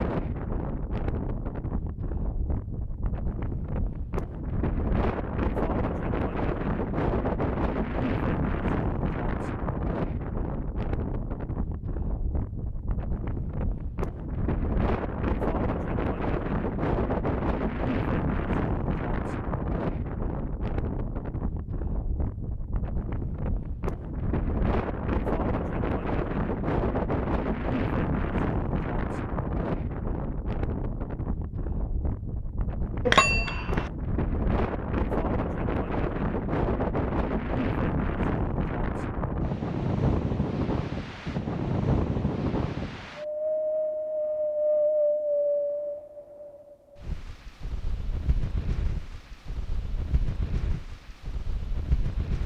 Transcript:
(no speech)